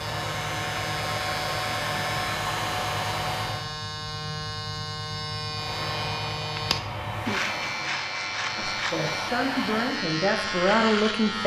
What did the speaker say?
Starting to burn and Desperado looking